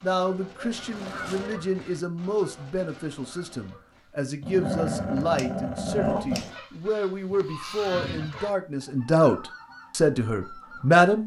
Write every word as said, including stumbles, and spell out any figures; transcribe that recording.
Now, the Christian religion is a most beneficial system, as it gives us light and certainty where we were before in darkness and doubt. Said to her, "Madam,